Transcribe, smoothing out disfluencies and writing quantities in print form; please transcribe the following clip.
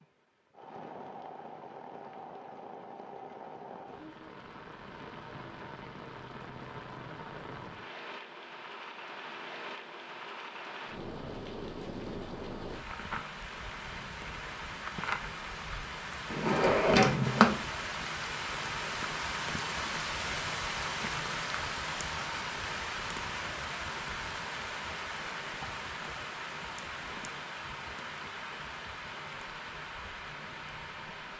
(no speech)